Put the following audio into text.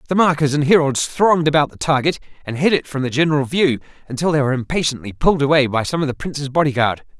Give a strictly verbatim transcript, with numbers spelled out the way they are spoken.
The markers and heralds thronged about the target and hid it from the general view until they were impatiently pulled away by some of the prince's bodyguard.